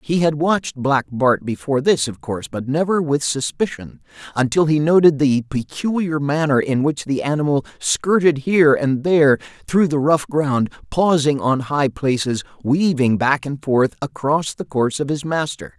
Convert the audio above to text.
He had watched Black Bart before this, of course, but never with suspicion, until he noted the peculiar manner in which the animal skirted here and there through the rough ground, pausing on high places, weaving back and forth across the course of his master.